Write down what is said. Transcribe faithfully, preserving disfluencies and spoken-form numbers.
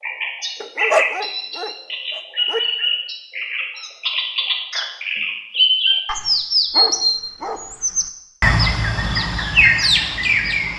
(no speech)